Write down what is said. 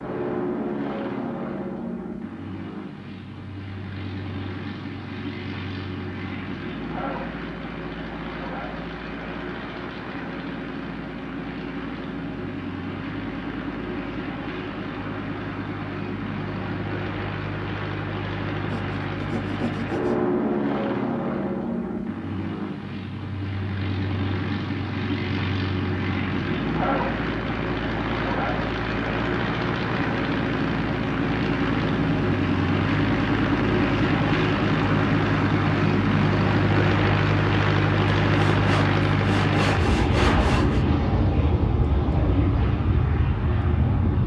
(no speech)